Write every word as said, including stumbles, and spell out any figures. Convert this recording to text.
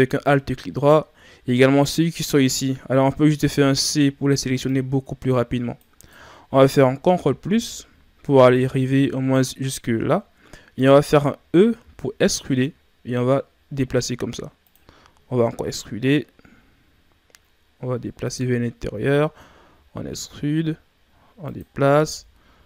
avec un Alt et clic droit. Et également celui qui sont ici. Alors on peut juste faire un C pour les sélectionner beaucoup plus rapidement. On va faire un contrôle plus pour aller arriver au moins jusque là. Et on va faire un E pour extruder. Et on va déplacer comme ça. On va encore extruder. On va déplacer vers l'intérieur. On extrude. On déplace.